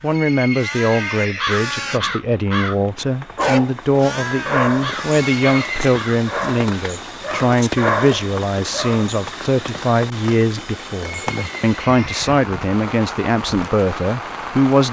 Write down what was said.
One remembers the old grey bridge across the eddying water, and the door of the inn where the young pilgrim lingered, trying to visualize scenes of 35 years before. Inclined to side with him against the absent Bertha, who was